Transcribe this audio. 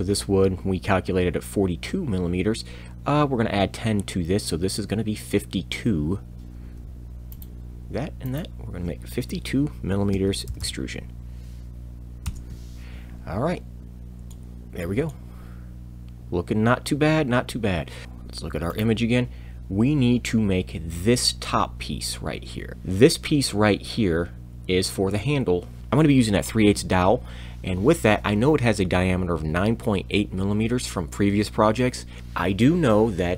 This wood we calculated at 42 millimeters. We're going to add 10 to this, so this is going to be 52. That and that, we're going to make 52 millimeters extrusion. Alright, there we go. Looking not too bad, not too bad. Let's look at our image again. We need to make this top piece right here. This piece right here is for the handle. I'm going to be using that 3/8 dowel, and with that I know it has a diameter of 9.8 millimeters from previous projects. I do know that